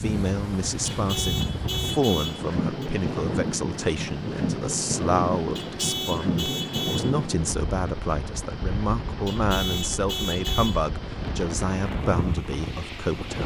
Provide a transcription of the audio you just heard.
female Mrs. Sparsit, fallen from her pinnacle of exaltation into the slough of despond, was not in so bad a plight as that remarkable man and self-made humbug, Josiah Bounderby of Coketown.